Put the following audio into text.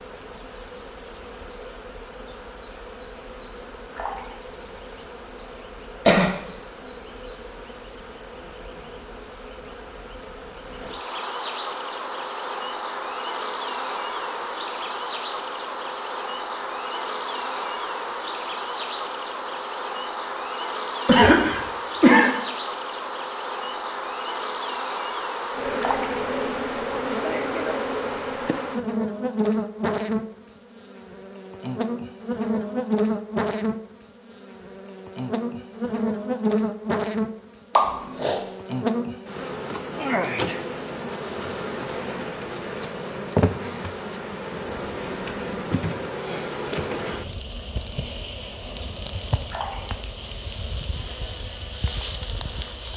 (no speech)